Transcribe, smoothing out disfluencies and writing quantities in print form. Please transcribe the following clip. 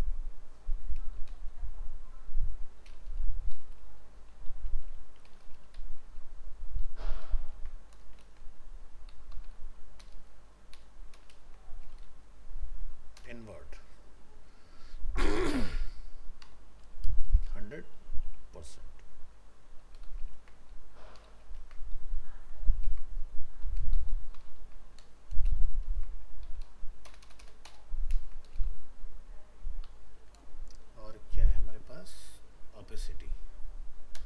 Invert 100%. और क्या है हमारे पास? ऑपेसिटी